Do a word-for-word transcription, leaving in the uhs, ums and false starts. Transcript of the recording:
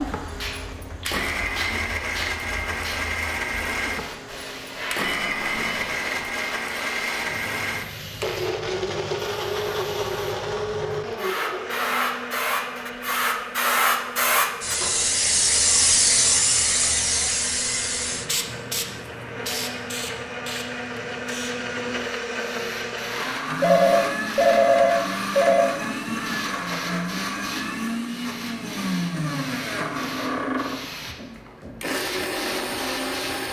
(no speech)